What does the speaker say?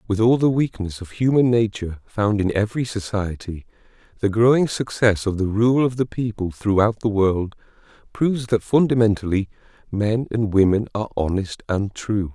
With all the weakness of human nature found in every society, the growing success of the rule of the people throughout the world proves that fundamentally men and women are honest and true.